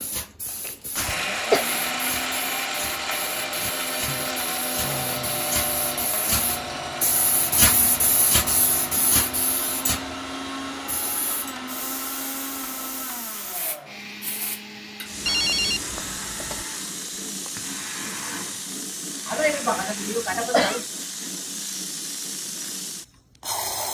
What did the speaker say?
Ada yang bakal dulu, kadang